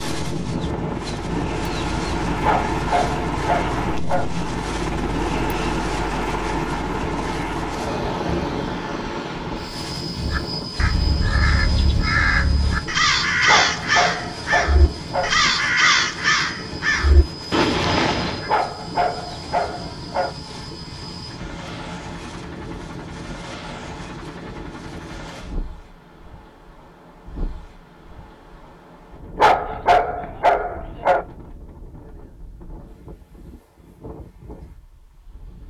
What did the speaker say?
(no speech)